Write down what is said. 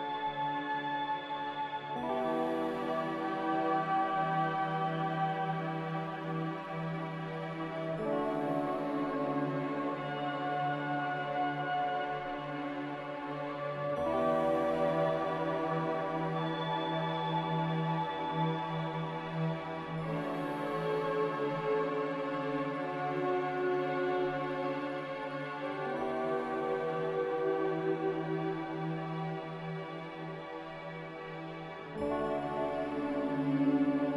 (no speech)